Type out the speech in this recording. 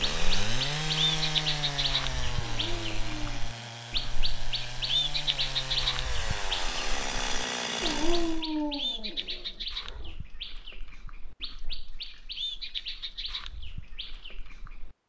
(no speech)